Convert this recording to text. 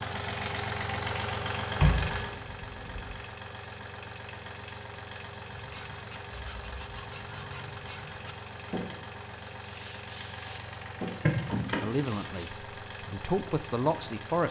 Malevolently, and talked with the Locksley Forest